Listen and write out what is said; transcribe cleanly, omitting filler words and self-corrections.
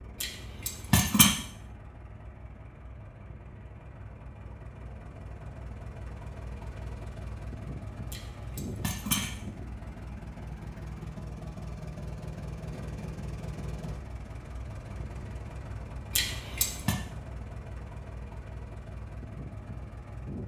(no speech)